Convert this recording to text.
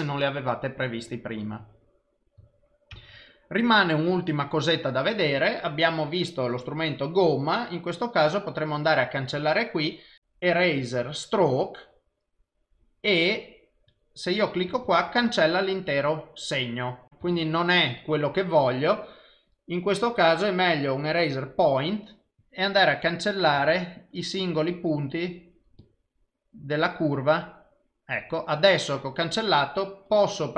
non li avevate previsti prima. Rimane un'ultima cosetta da vedere. Abbiamo visto lo strumento gomma, in questo caso potremo andare a cancellare qui Eraser Stroke e se io clicco qua cancella l'intero segno, quindi non è quello che voglio. In questo caso è meglio un Eraser Point e andare a cancellare i singoli punti della curva. Ecco, adesso che ho cancellato posso